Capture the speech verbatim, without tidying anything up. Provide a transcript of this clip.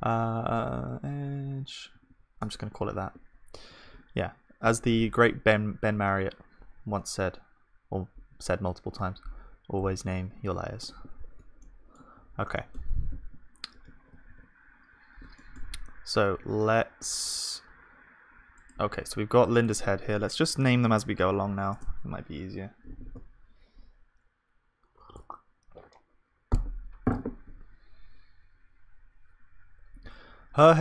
uh, edge. I'm just going to call it that. Yeah, as the great Ben Ben Marriott once said, or said multiple times, always name your layers. Okay. So let's. Okay, so we've got Linda's head here. Let's just name them as we go along now. It might be easier. Her